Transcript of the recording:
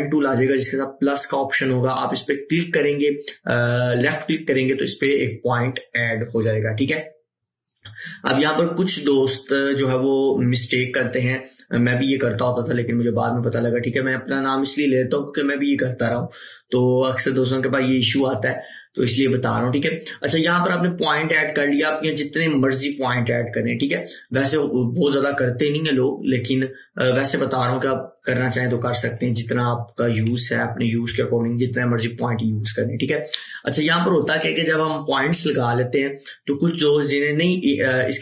Tool आ जाएगा जिसके साथ प्लस का ऑप्शन होगा। आप इस पे क्लिक करेंगे, लेफ्ट क्लिक करेंगे तो इस पे एक पॉइंट ऐड हो जाएगा। ठीक है, अब यहाँ पर कुछ दोस्त जो है वो मिस्टेक करते हैं, मैं भी ये करता होता था लेकिन मुझे बाद में पता लगा। ठीक है, मैं अपना नाम इसलिए लेता हूँ क्योंकि मैं भी ये करता रहा हूँ, तो अक्सर दोस्तों के पास ये इश्यू आता है, तो इसलिए बता रहा हूँ। ठीक है, अच्छा यहाँ पर आपने पॉइंट ऐड कर लिया, आप यहाँ जितने मर्जी पॉइंट ऐड करें। ठीक है, वैसे बहुत ज्यादा करते नहीं है लोग, लेकिन वैसे बता रहा हूँ कि आप करना चाहें तो कर सकते हैं, जितना आपका यूज है अपने यूज के अकॉर्डिंग जितना मर्जी पॉइंट यूज करें। ठीक है, अच्छा यहाँ पर होता है कि जब हम पॉइंट्स लगा लेते हैं तो कुछ दोस्त जिन्हें नहीं